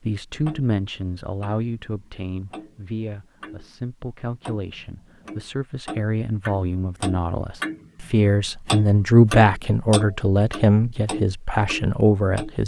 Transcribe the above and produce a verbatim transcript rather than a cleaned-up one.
These two dimensions allow you to obtain, via a simple calculation, the surface area and volume of the Nautilus. Fears, and then drew back in order to let him get his passion over at his